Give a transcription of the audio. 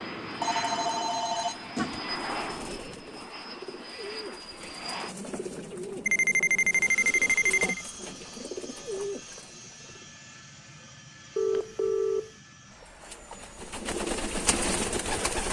(no speech)